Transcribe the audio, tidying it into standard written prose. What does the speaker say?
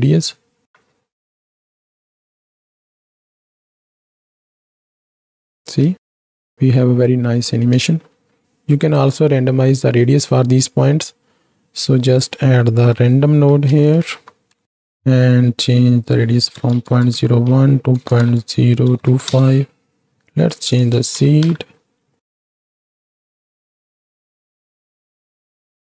is. See, we have a very nice animation. You can also randomize the radius for these points. So just add the random node here and change the radius from 0.01 to 0.025. Let's change the seed.